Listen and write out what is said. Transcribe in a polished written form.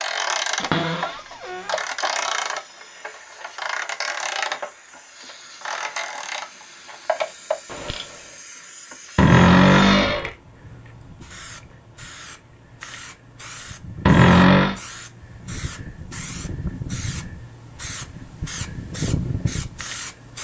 (no speech)